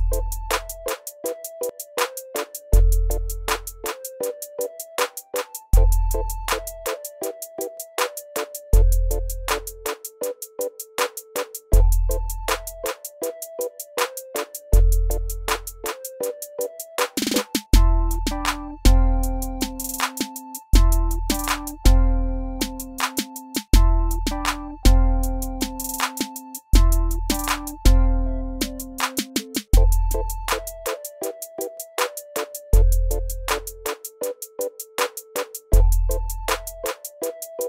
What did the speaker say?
(no speech)